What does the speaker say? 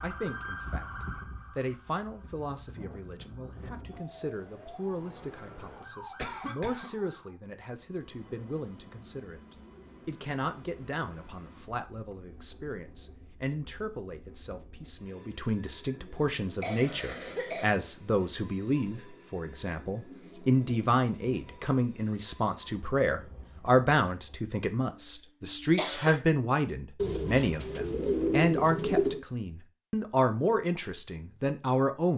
I think, in fact, that a final philosophy of religion will have to consider the pluralistic hypothesis more seriously than it has hitherto been willing to consider it. It cannot get down upon the flat level of experience and interpolate itself piecemeal between distinct portions of nature, as those who believe, for example, in divine aid coming in response to prayer, are bound to think it must. The streets have been widened, many of them, and are kept clean, and are more interesting than our own